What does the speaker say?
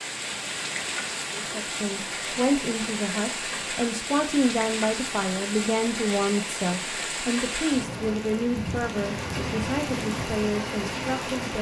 Section went into the hut, and squatting down by the fire, began to warm itself, and the priest, with renewed fervor, recited his prayers and struck his